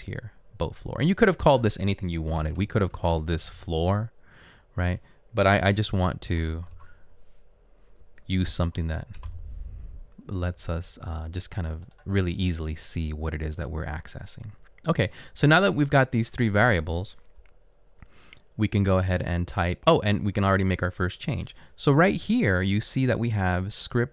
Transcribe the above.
here, boat floor. And you could have called this anything you wanted. We could have called this floor, right? But I just want to use something that lets us just kind of really easily see what it is that we're accessing. Okay, so now that we've got these 3 variables, we can go ahead and type, oh, and we can already make our first change. So right here, you see that we have script